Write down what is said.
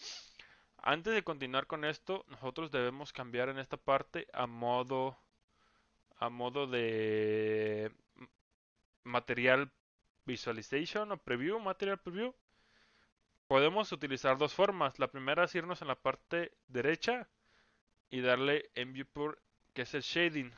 Antes de continuar con esto, nosotros debemos cambiar en esta parte a modo de material visualization o preview, material preview. Podemos utilizar dos formas. La primera es irnos en la parte derecha y darle en viewport, que es el shading.